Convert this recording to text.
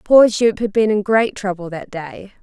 Poor Jupe had been in great trouble that day.